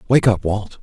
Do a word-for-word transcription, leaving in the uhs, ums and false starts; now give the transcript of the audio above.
Wake up, Walt.